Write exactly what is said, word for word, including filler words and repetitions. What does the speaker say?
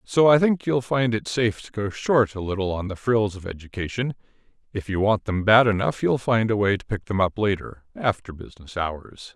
So I think you'll find it safe to go short a little on the frills of education. If you want them bad enough, you'll find a way to pick them up later, after business hours.